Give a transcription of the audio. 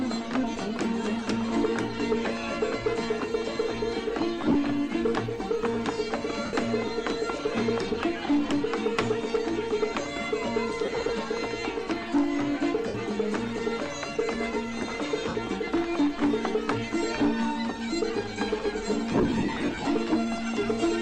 (no speech)